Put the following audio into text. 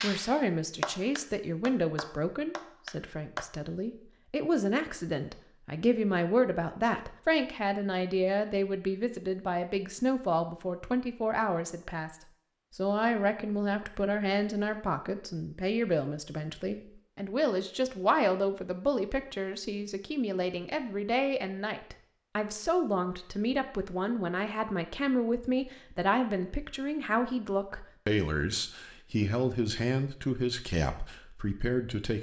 "We're sorry, Mr. Chase, that your window was broken," said Frank steadily. "It was an accident. I give you my word about that." Frank had an idea they would be visited by a big snowfall before 24 hours had passed. "So I reckon we'll have to put our hands in our pockets and pay your bill, Mr. Benchley." "And Will is just wild over the bully pictures he's accumulating every day and night. I've so longed to meet up with one when I had my camera with me that I've been picturing how he'd look." Taylor's, he held his hand to his cap, prepared to take